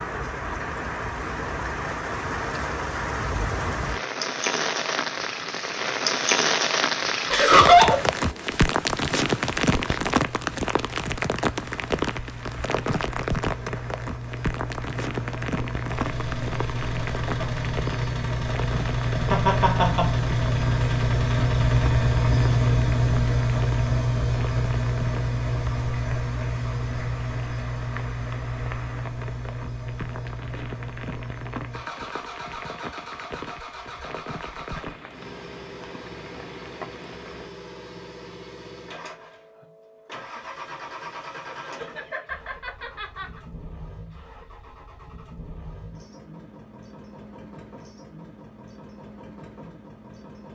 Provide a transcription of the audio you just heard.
(no speech)